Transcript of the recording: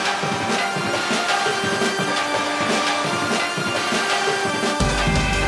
(no speech)